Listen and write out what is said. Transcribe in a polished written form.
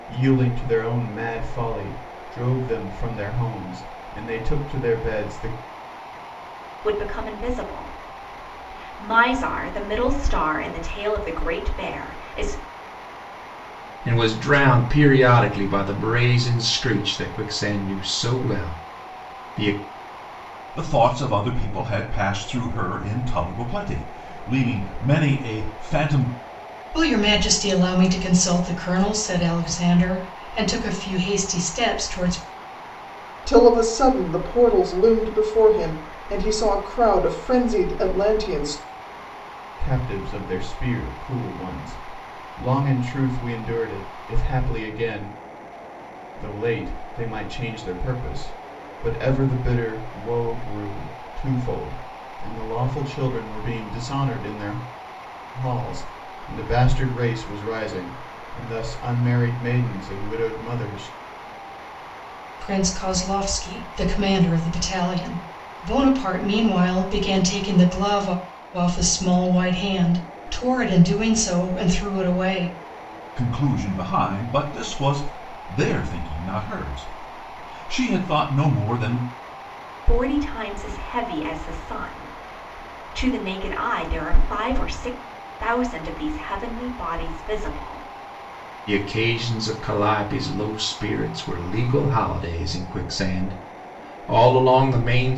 yielding to their own mad folly, drove them from their homes, and they took to their beds would become invisible. Mizar, the middle star in the tail of the Great Bear, was drowned periodically by the brazen screech that Quicksand knew so well. The thoughts of other people had passed through her in tolerable plenty, leaving many a phantom. "Will your Majesty allow me to consult the colonel?" said Alexander, and took a few hasty steps towards. Till of a sudden the portals loomed before him, and he saw a crowd of frenzied Atlanteans, captives of their spear, cruel ones. Long in truth we endured it, if happily again, though late, they might change their purpose. But ever the bitter woe grew twofold, and the lawful children were being dishonored in their halls, and a bastard race was rising, and thus unmarried maidens and widowed mothers. Prince Kozlovsky, the commander of the battalion. Bonaparte, meanwhile, began taking the glove off the small white hand, tore it in doing so, and threw it away. Conclusion behind, but this was their thinking, not hers. She had thought no more than 40 times as heavy as the sun. To the naked eye, there are 5,000 or 6,000 of these heavenly bodies visible. The occasions of Calliope's low spirits were legal holidays in Quicksand. All along the main